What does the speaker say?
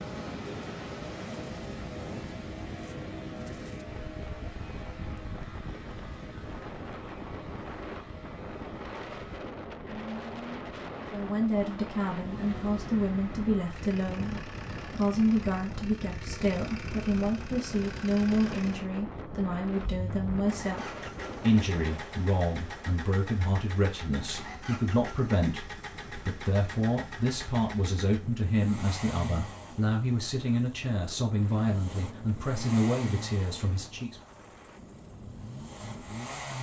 They went out of the cabin and caused the women to be left alone, causing the guard to be kept still, that he might receive no more injury than I would do them myself. Injury, wrong, and broken-hearted wretchedness he could not prevent, but therefore this part was as open to him as the other. Now he was sitting in a chair, sobbing violently, and pressing away the tears from his cheeks.